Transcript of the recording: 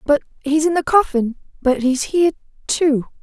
But he's in the coffin. But he's here too.